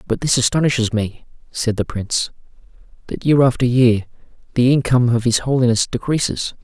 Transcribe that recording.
"But this astonishes me," said the prince, "that year after year the income of His Holiness decreases."